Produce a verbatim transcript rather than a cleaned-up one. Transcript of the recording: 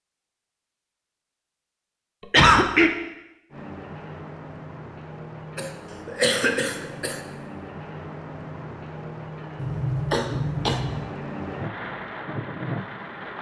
(no speech)